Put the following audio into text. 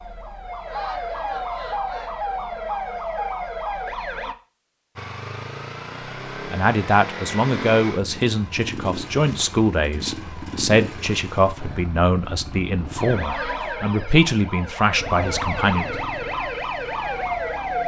And added that as long ago as his and Chichakov's joint school days, said Chichikov had been known as the Informer and repeatedly been thrashed by his companions.